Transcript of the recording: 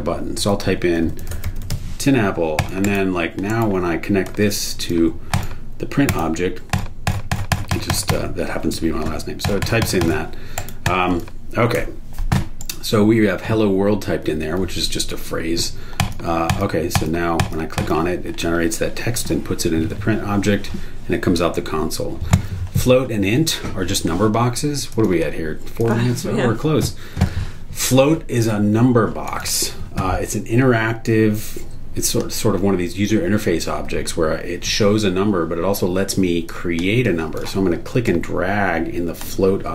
button. So I'll type in tin apple, and then like now when I connect this to the print object, it just that happens to be my last name, so it types in that. Okay, so we have hello world typed in there, which is just a phrase. Okay, so now when I click on it, it generates that text and puts it into the print object, and it comes out the console. Float and int are just number boxes. What are we at here? 4 minutes? Oh, we're close. Float is a number box. It's an interactive, it's sort of one of these user interface objects where it shows a number, but it also lets me create a number. So I'm going to click and drag in the float